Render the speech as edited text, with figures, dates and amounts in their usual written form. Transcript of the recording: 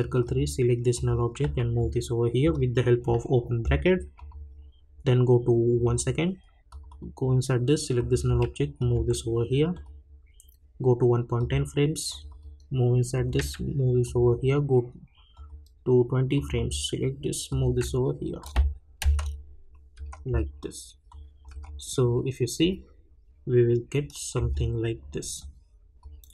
circle 3, select this null object and move this over here with the help of open bracket. Then go to 1 second, go inside this, select this null object, move this over here, go to 1.10 frames, move inside this, move this over here, go to 20 frames, select this, move this over here like this. So if you see, we will get something like this.